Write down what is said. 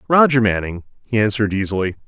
"Roger, Manning," he answered easily.